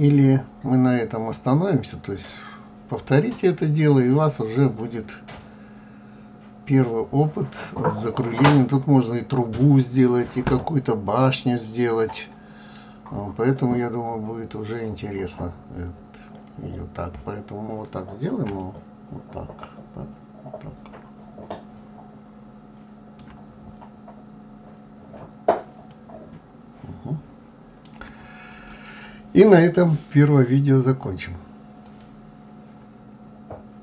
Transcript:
Или мы на этом остановимся, то есть повторите это дело, и у вас уже будет первый опыт с закруглением. Тут можно и трубу сделать, и какую-то башню сделать. Поэтому, я думаю, будет уже интересно. Ее так, поэтому мы вот так сделаем. Вот так, так, так. И на этом первое видео закончим.